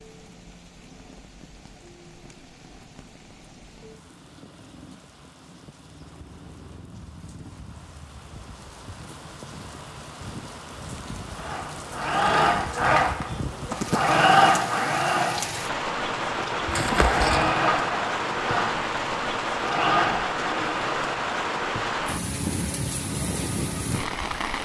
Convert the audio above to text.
(no speech)